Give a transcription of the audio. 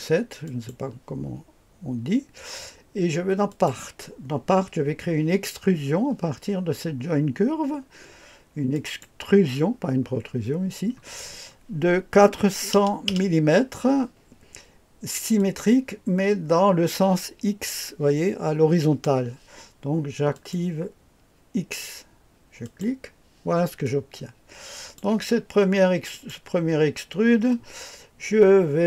7, je ne sais pas comment on dit, et je vais dans Part. Dans Part, je vais créer une extrusion à partir de cette join curve, une extrusion, pas une protrusion ici, de 400 mm, symétrique, mais dans le sens X, vous voyez, à l'horizontale. Donc j'active X, je clique, voilà ce que j'obtiens. Donc cette première extrude, je vais